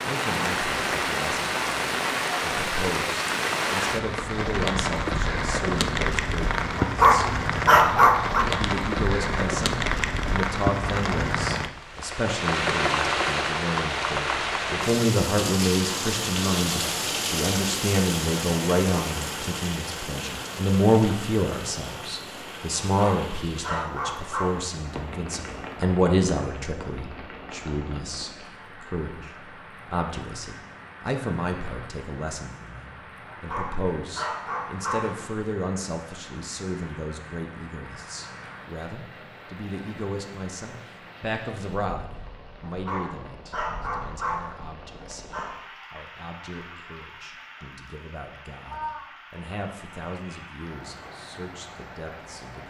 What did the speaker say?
Instead of frugal, unselfish, and serving those great interests. Be the egoist present in the talk frameworks, especially in the moment. If only the heart remains Christian-minded, the understanding may go right on, taking its pleasure. And the more we feel ourselves, the smaller appears that which before seemed invincible. And what is our trickery, shrewdness, courage, obduracy? I, for my part, take a lesson from them and propose, instead of further unselfishly serving those great egoists, rather to be the egoist myself. Back of the rod, mightier than it, stands our obduracy, our obdurate courage, to give about God, and have for thousands of years searched the depths of the